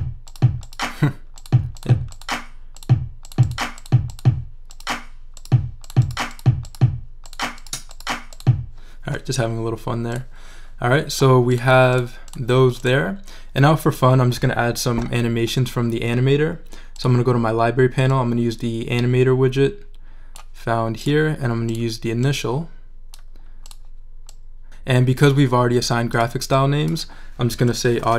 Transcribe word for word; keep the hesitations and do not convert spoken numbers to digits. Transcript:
Ja. All right, just having a little fun there. All right, so we have those there. And now for fun, I'm just gonna add some animations from the animator. So I'm gonna go to my library panel. I'm gonna use the animator widget found here, and I'm gonna use the initial. And because we've already assigned graphic style names, I'm just gonna say audio